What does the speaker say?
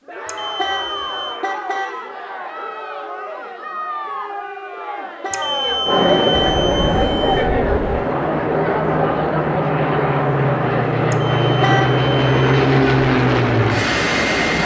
(no speech)